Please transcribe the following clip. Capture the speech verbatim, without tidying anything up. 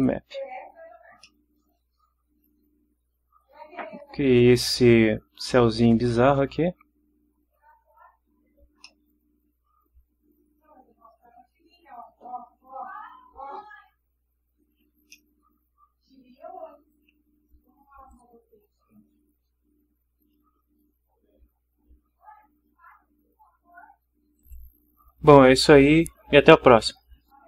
Map. Criei esse céuzinho bizarro aqui. Bom, é isso aí e até a próxima.